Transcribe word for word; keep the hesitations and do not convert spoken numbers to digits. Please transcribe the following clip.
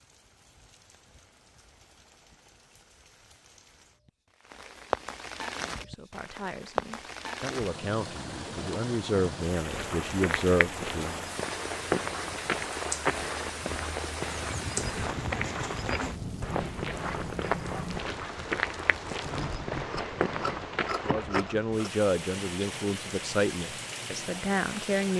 So far, tires. Maybe. That will account for the unreserved manner which you observed before. Generally judge under the influence of excitement. Just slid down, carrying me